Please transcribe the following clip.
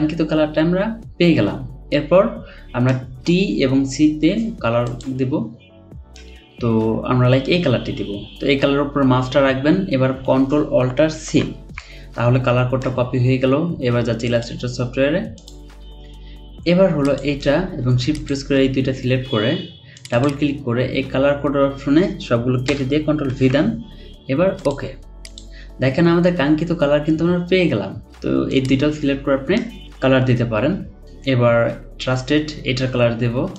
কাঙ্ক্ষিত কালারটা আমরা পেয়ে গেলাম। এরপর আমরা টি এবং সিতে কালার দেব। তো আমরা লাইক এই কালারটি দেব। তো এই কালারের উপর মাউসটা রাখবেন। এবার কন্ট্রোল অল্টার সি, তাহলে কালার কোডটা কপি হয়ে গেল। এবার যাচ্ছি ইলাস্ট্রেটর সফটওয়্যারে। এবার হলো এইটা এবং শিফট প্রেস করে এই দুইটা সিলেক্ট করে ডাবল ক্লিক করে এই কালার কোডের অপশনে সবগুলো কেটে দিয়ে কন্ট্রোল ভি দেন। এবার ওকে, দেখেন আমাদের কাঙ্ক্ষিত কালার কিন্তু আমরা পেয়ে গেলাম। তো এই দুইটাও সিলেক্ট করে আপনি কালার দিতে পারেন। এবার ট্রাস্টেড এটার কালার দেব।